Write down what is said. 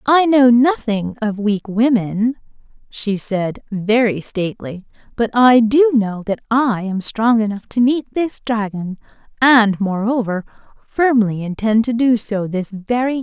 "I know nothing of weak women," she said very stately, "but I do know that I am strong enough to meet this dragon, and, moreover, firmly intend to do so this very